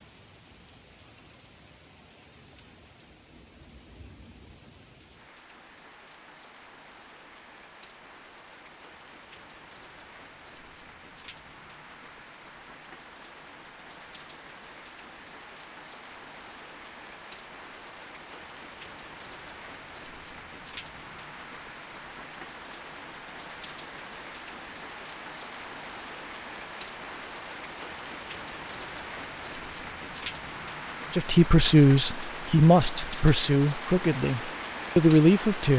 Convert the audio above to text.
He must pursue crookedly. For the relief of 2.